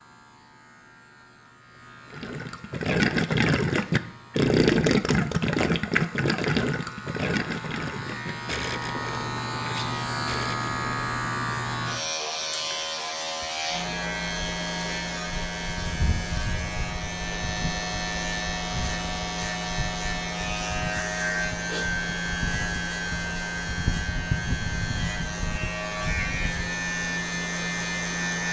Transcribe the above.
(no speech)